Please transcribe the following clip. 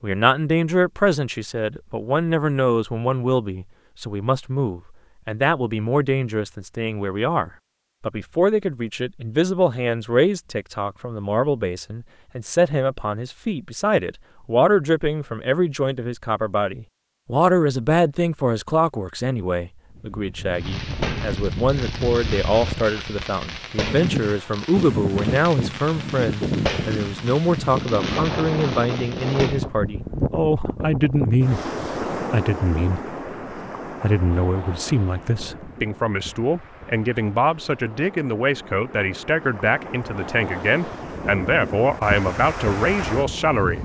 "We are not in danger at present," she said, "but one never knows when one will be, so we must move, and that will be more dangerous than staying where we are." But before they could reach it, invisible hands raised Tik-Tok from the marble basin and set him upon his feet beside it, water dripping from every joint of his copper body. "Water is a bad thing for his clockworks anyway," agreed Shaggy, as with one accord they all started for the fountain. The adventurers from Oogaboo were now his firm friends, and there was no more talk about conquering and binding any of his party. "Oh, I didn't mean. I didn't know it would seem like this." From his stool, and giving Bob such a dig in the waistcoat that he staggered back into the tank again, "and therefore I am about to raise your salary."